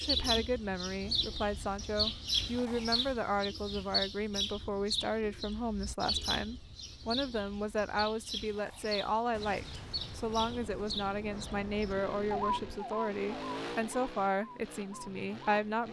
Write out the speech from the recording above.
ship had a good memory, replied Sancho. You would remember the articles of our agreement before we started from home this last time. One of them was that I was to be let say all I liked, so long as it was not against my neighbor or your worship's authority, and so far, it seems to me, I have not